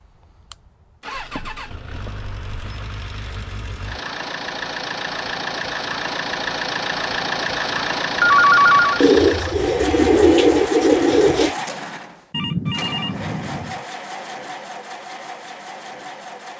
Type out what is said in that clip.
(no speech)